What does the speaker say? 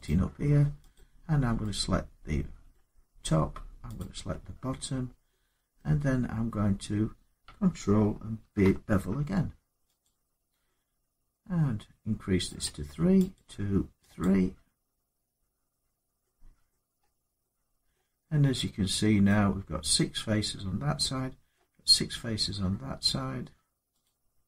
selecting up here, and I'm going to select the top, I'm going to select the bottom, and then I'm going to control and bevel again, and increase this to 3, 2, 3. And as you can see now, we've got 6 faces on that side, 6 faces on that side,